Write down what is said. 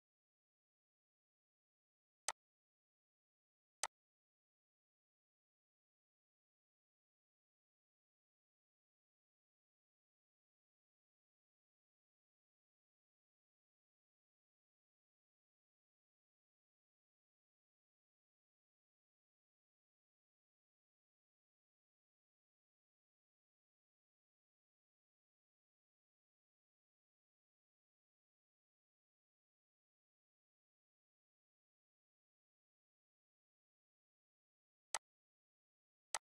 (no speech)